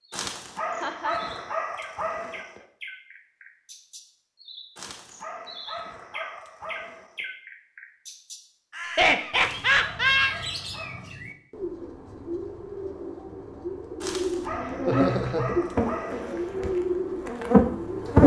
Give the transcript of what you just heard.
(no speech)